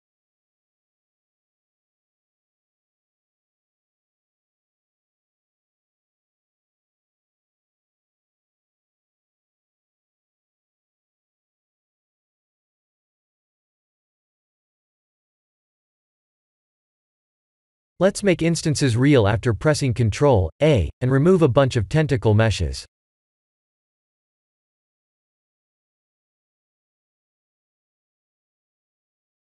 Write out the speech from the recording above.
Let's make instances real after pressing Ctrl+A, and remove a bunch of tentacle meshes.